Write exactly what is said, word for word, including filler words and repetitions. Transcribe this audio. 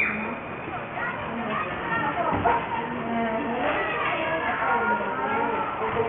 (no speech)